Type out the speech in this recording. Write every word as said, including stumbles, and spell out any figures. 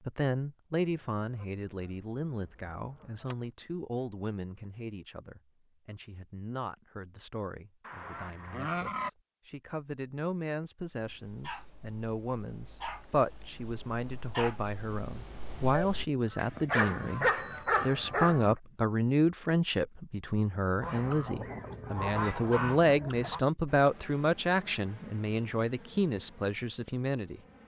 But then, Lady Fawn hated Lady Linlithgow as only two old women can hate each other, and she had not heard the story of the diamond necklace. She coveted no man's possessions and no woman's, but she was minded to hold by her own. While she was at the deanery, there sprung up a renewed friendship between her and Lizzie. A man with a wooden leg may stump about through much action, and may enjoy the keenest pleasures of humanity.